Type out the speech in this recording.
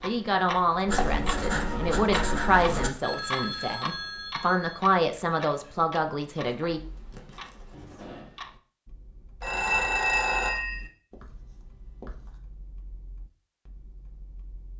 He got 'em all interested, and it wouldn't surprise him, so Tim said, if on the quiet some of those plug uglies had agreed.